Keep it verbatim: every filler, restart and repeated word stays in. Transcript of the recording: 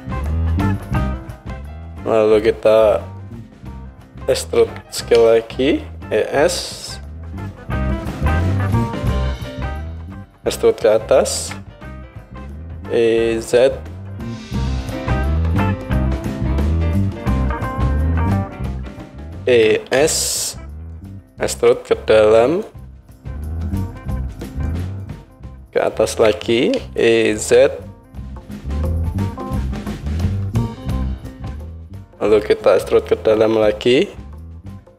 Lalu kita extrude sekali lagi, E S, extrude ke atas, E Z, E S, extrude ke dalam, ke atas lagi, E Z, lalu kita extrude ke dalam lagi,